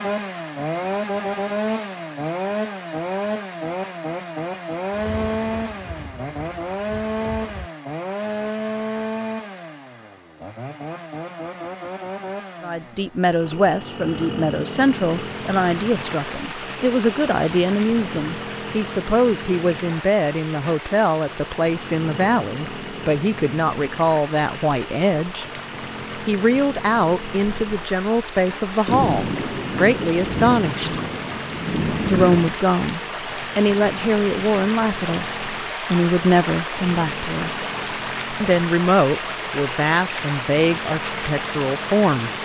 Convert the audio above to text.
Deep Meadows West from Deep Meadows Central, an idea struck him. It was a good idea and amused him. He supposed he was in bed in the hotel at the place in the valley, but he could not recall that white edge. He reeled out into the general space of the hall, greatly astonished. Jerome was gone, and he let Harriet Warren laugh at her, and he would never come back to her. Then remote were vast and vague architectural forms.